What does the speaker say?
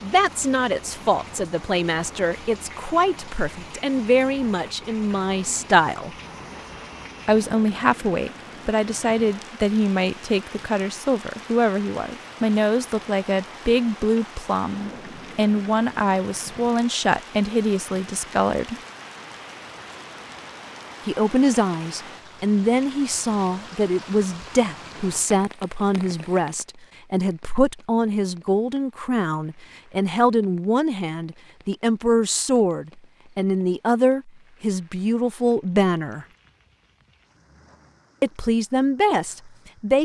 "That's not its fault," said the Playmaster. "It's quite perfect and very much in my style." I was only half awake, but I decided that he might take the cutter's silver, whoever he was. My nose looked like a big blue plum, and one eye was swollen shut and hideously discolored. He opened his eyes, and then he saw that it was Death who sat upon his breast, and had put on his golden crown, and held in one hand the Emperor's sword, and in the other his beautiful banner. It pleased them best. They